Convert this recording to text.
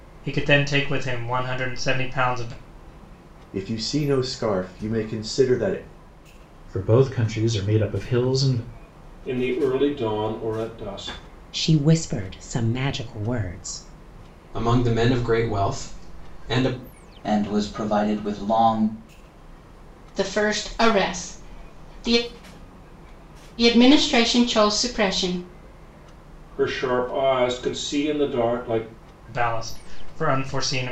He could then take with him 170 pounds of... If you see no scarf, you may consider that it... For both countries are made up of hills and... In the early dawn or at dusk. She whispered some magical words. Among the men of great wealth, and was provided with long... The first arrest. The administration chose suppression. Her sharp eyes could see in the dark like ballast for unforeseen